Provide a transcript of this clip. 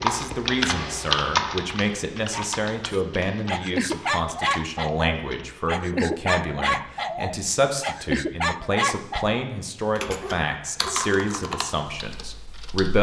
This is the reason, sir, which makes it necessary to abandon the use of constitutional language for a new vocabulary and to substitute in the place of plain historical facts a series of assumptions.